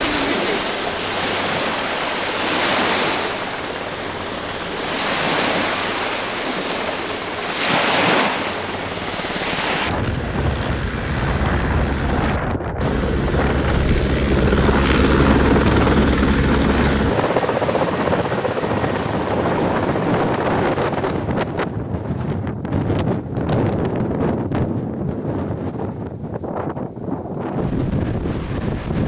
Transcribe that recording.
(no speech)